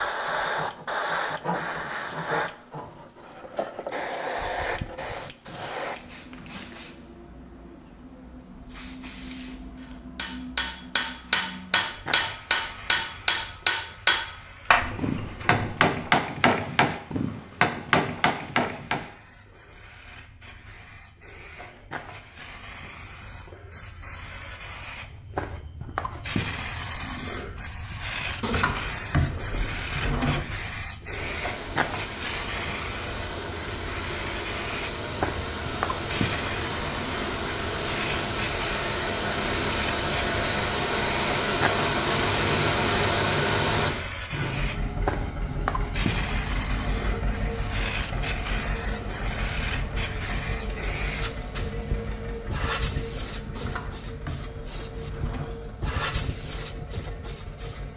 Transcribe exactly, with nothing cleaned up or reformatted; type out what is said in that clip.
(no speech)